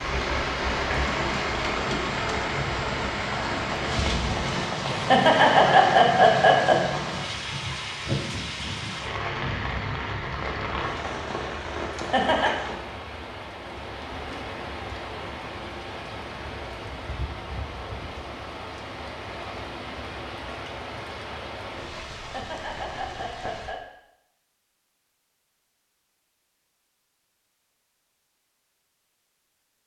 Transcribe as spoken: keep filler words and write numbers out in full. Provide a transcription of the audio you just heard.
(no speech)